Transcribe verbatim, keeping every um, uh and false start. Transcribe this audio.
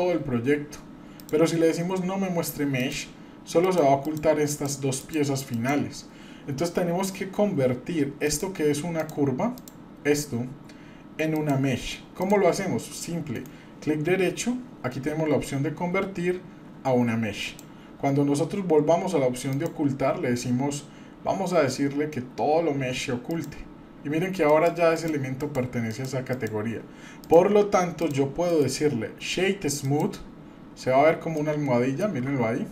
todo el proyecto. Pero si le decimos no me muestre mesh, solo se va a ocultar estas dos piezas finales. Entonces tenemos que convertir esto que es una curva, esto, en una mesh. ¿Cómo lo hacemos? Simple, clic derecho, aquí tenemos la opción de convertir a una mesh. Cuando nosotros volvamos a la opción de ocultar, le decimos, vamos a decirle que todo lo mesh se oculte. Y miren que ahora ya ese elemento pertenece a esa categoría. Por lo tanto, yo puedo decirle Shade Smooth, se va a ver como una almohadilla, mírenlo ahí.